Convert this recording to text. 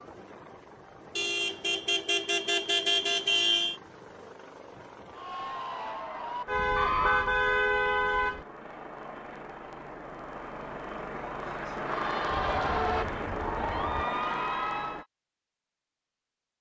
(no speech)